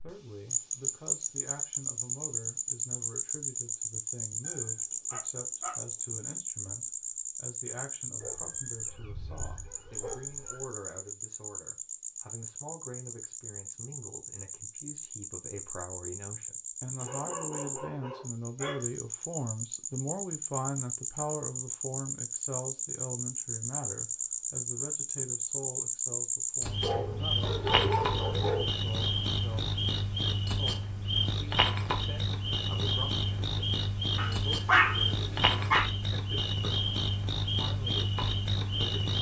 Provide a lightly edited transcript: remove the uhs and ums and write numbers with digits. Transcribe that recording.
Thirdly, because the action of a motor is never attributed to the thing moved, except as to an instrument, as the action of a carpenter to a saw. In bringing order out of disorder, having a small grain of experience mingled in a confused heap of a priori notion. And the higher we advance in the nobility of forms, the more we find that the power of the form excels the elementary matter, as the vegetative soul excels the form of the metal, and the soul excels the soul.